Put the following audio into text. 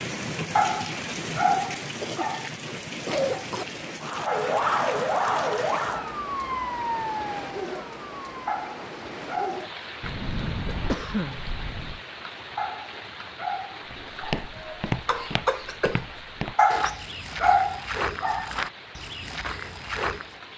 (no speech)